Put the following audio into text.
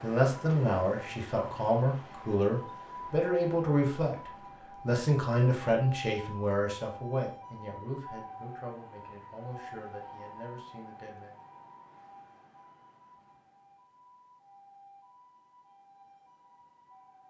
In less than an hour she felt calmer, cooler, better able to reflect, less inclined to fret and chafe and wear herself away. And yet Ruth had no trouble making it almost sure that he had never seen the dead man.